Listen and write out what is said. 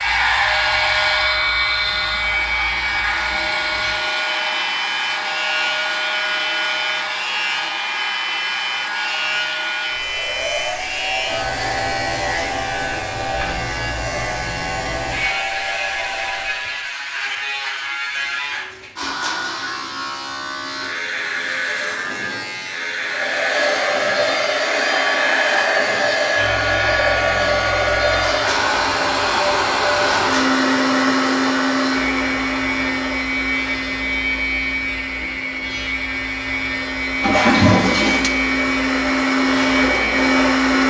(no speech)